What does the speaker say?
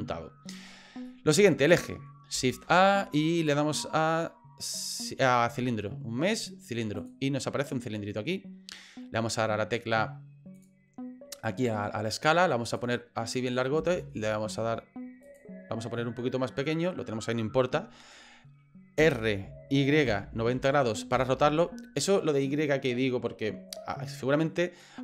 Lo siguiente, el eje. Shift A y le damos a cilindro. Un mes, cilindro. Y nos aparece un cilindrito aquí. Le vamos a dar a la tecla aquí a la escala. La vamos a poner así bien largote. Le vamos a dar... Vamos a poner un poquito más pequeño. Lo tenemos ahí, no importa. R, Y, 90 grados para rotarlo. Eso lo de Y que digo porque seguramente